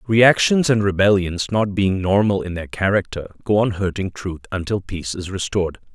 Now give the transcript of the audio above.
Reactions and rebellions, not being normal in their character, go on hurting truth until peace is restored.